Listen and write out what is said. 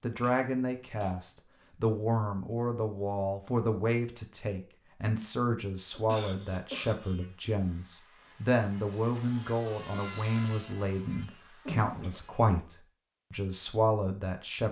The dragon they cast, the worm o'er the wall for the wave to take, and surges swallowed that shepherd of gems. Then the woven gold on a wain was laden, countless quite. Surges swallowed that shepherd